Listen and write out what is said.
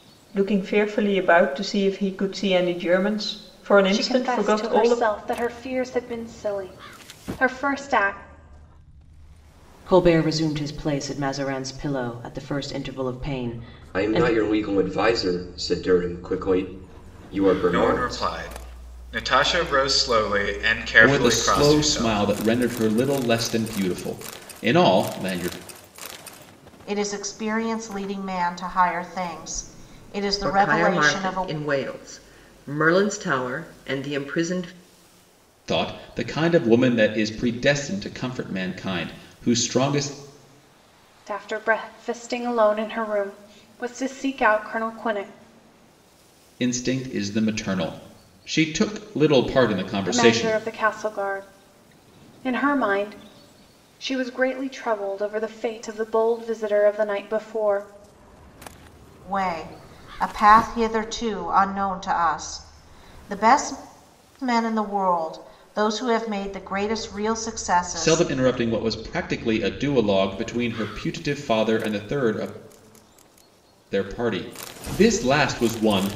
Looking fearfully about to see if he could see any Germans, for an instant forgot all herself that her fears had been silly. Her first act. Colbert resumed his place at Mazarin's pillow at the first interval of pain. I am not your legal advisor, said Durham quickly. You are Bernard. No one replied. Natasha rose slowly and carefully crossed herself. With a slow smile that rendered her little less than beautiful. In all, Lanyard. It is experience leading man to higher things. It is the revelation of a... in Wales. Merlin's Tower and the imprisoned... thought, the kind of woman that is predestined to comfort mankind, whose strongest... After breakfasting alone in her room, was to seek out Colonel Quinnox. Instinct is the maternal. She took little part in the conversation. The measure of the castle guard. In her mind, she was greatly troubled over the fate of the bold visitor of the night before. Way, a path hitherto unknown to us. The best men in the world, those who have made the greatest real successes... Seldom interrupting what was practically a duologue between her putative father and the third of their party. This last was one